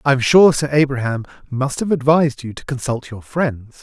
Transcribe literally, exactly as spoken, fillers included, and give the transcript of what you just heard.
I'm sure Sir Abraham must have advised you to consult your friends.